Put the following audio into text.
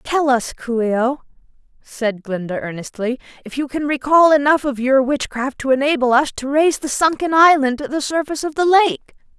"Tell us, Coo ee oh," said Glinda earnestly, "if you can recall enough of your witchcraft to enable us to raise the sunken island to the surface of the lake."